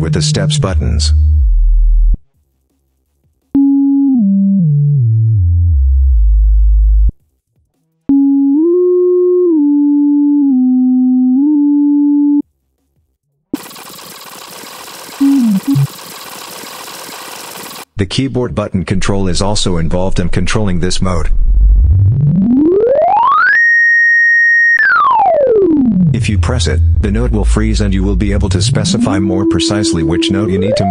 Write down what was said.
with the steps buttons. The keyboard button control is also involved in controlling this mode. If you press it, the note will freeze and you will be able to specify more precisely which note you need to